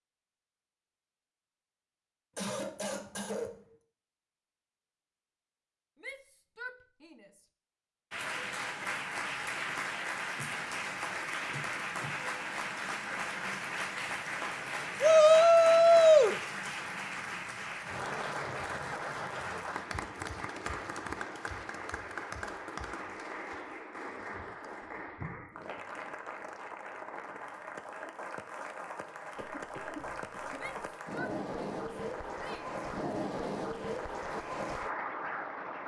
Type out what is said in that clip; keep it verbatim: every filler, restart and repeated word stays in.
Mister Penis. Woo!